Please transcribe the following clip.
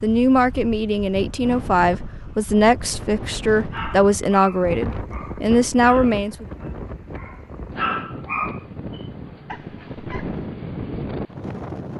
The New Market meeting in 1805 was the next fixture that was inaugurated, and this now remains.